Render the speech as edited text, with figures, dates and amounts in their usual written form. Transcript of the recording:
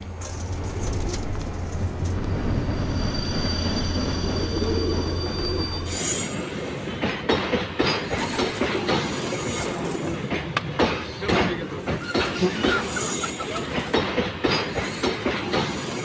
(no speech)